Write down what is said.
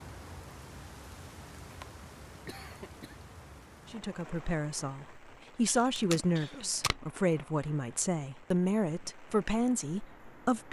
She took up her parasol. He saw she was nervous, afraid of what he might say. The merit, for Pansy, of